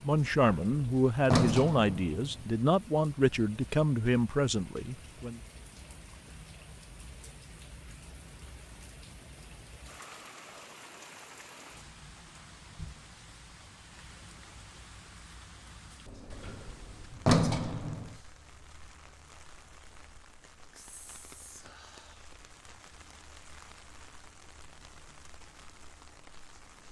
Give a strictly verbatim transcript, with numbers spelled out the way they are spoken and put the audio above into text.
Moncharmin, who had his own ideas, did not want Richard to come to him presently when